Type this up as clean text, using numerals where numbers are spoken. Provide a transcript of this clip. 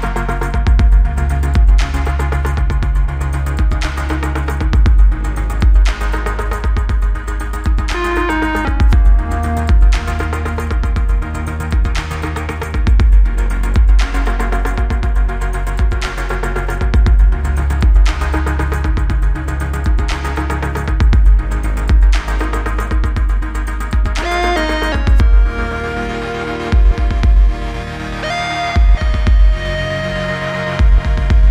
(no speech)